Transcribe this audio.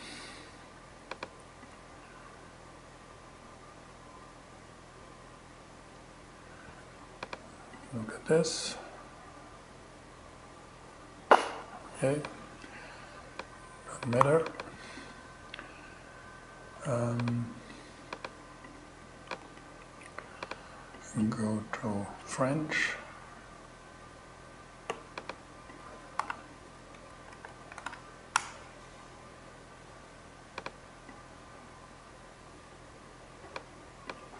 Look at this. Okay, doesn't matter. Go to French.